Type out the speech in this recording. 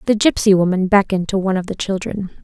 The gypsy woman beckoned to one of the children.